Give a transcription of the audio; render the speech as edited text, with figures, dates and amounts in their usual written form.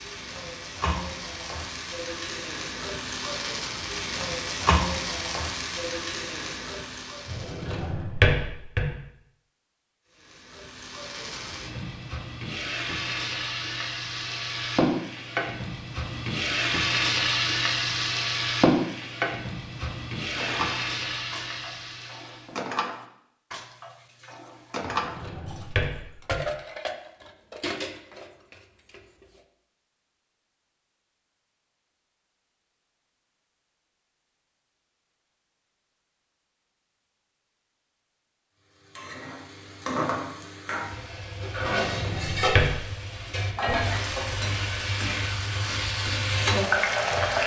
Yes.